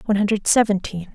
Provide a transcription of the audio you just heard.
117.